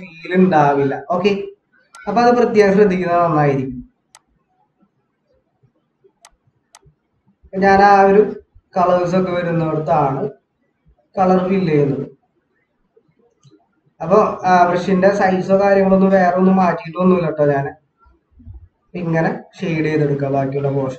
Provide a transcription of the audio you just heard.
Feel ഉണ്ടാവില്ല. Okay, അപ്പൊ അത് പ്രത്യേകം ശ്രദ്ധിക്കുന്നത് നന്നായിരിക്കും. ഞാൻ ആ ഒരു കളേഴ്സ് ഒക്കെ വരുന്നിടത്താണ് കളർ ഫില്ല് ചെയ്യുന്നത്. അപ്പൊ ബ്രഷിന്റെ സൈസോ കാര്യങ്ങളൊന്നും വേറെ ഒന്നും മാറ്റിയിട്ടൊന്നുമില്ല കേട്ടോ. ഞാൻ ഇങ്ങനെ ഷെയ്ഡ് ചെയ്തെടുക്കുക ബാക്കിയുള്ള പോർഷൻ.